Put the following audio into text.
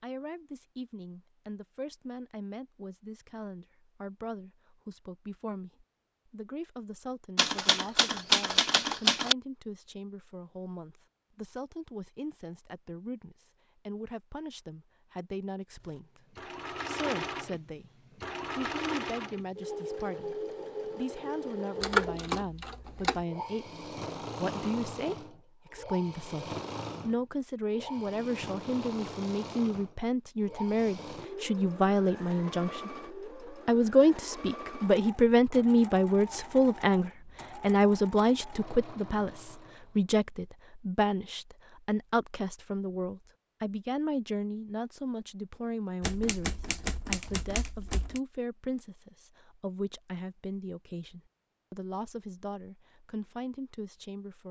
I arrived this evening, and the first man I met was this calender, our brother, who spoke before me. The grief of the sultan for the loss of his daughter confined him to his chamber for a whole month. The sultan was incensed at their rudeness, and would have punished them had they not explained. "Sir," said they, "we humbly beg your majesty's pardon. These hands were not written by a man, but by an ape." "What do you say?" exclaimed the sultan. "No consideration whatever shall hinder me from making you repent your temerity, should you violate my injunction." I was going to speak, but he prevented me by words full of anger, and I was obliged to quit the palace, rejected, banished, an outcast from the world. I began my journey not so much deploring my own miseries, as the death of the 2 fair princesses of which I have been the occasion. The loss of his daughter confined him to his chamber for